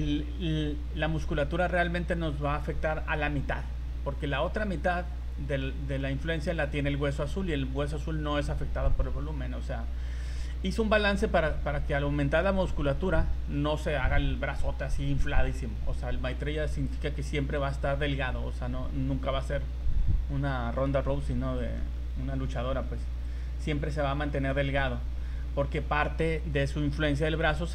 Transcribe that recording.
la musculatura realmente nos va a afectar a la mitad, porque la otra mitad de la influencia la tiene el hueso azul, y el hueso azul no es afectado por el volumen. O sea, hizo un balance para que al aumentar la musculatura no se haga el brazote así infladísimo. O sea, el Maitreya significa que siempre va a estar delgado, o sea, nunca va a ser una Ronda Rousey, ¿no? De una luchadora, pues siempre se va a mantener delgado, porque parte de su influencia del brazo